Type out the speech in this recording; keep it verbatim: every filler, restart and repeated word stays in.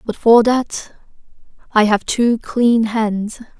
But for that, I have two clean hands.